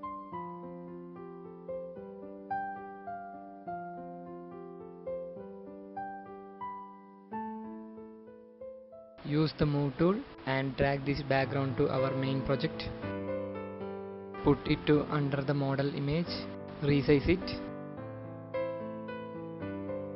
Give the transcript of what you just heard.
Use the move tool and drag this background to our main project. Put it to under the model image, resize it.